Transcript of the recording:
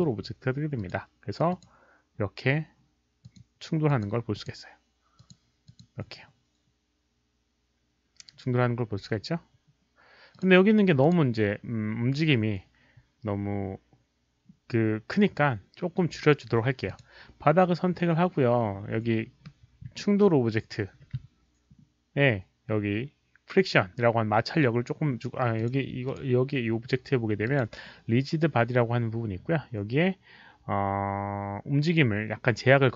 오브젝트가 되게 됩니다. 그래서 이렇게 충돌하는 걸 볼 수가 있어요. 이렇게요. 충돌하는 걸 볼 수가 있죠. 근데 여기 있는 게 너무 이제 움직임이 너무 크니까 조금 줄여주도록 할게요. 바닥을 선택을 하고요. 여기 충돌 오브젝트에 여기 프릭션이라고 하는 마찰력을 조금 주고, 여기 이 오브젝트에 보게 되면 리지드 바디라고 하는 부분이 있고요. 여기에 움직임을 약간 제약을